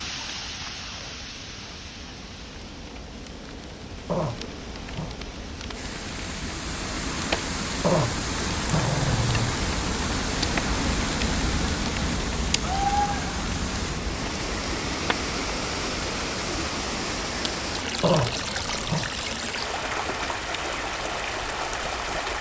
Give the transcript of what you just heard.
(no speech)